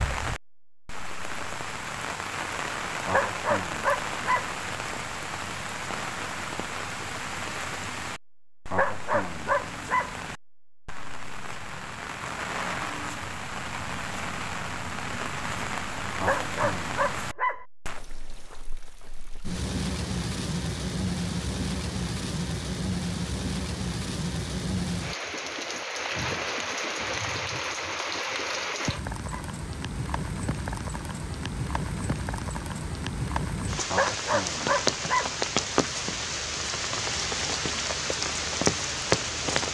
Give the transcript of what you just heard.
(no speech)